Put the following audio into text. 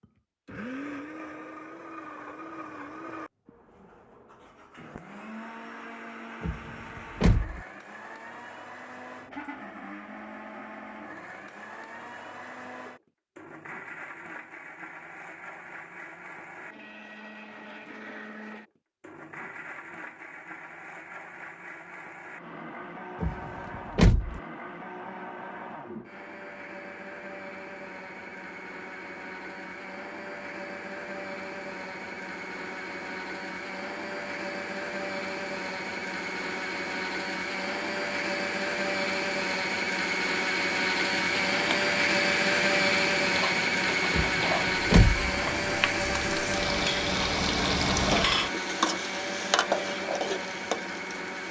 (no speech)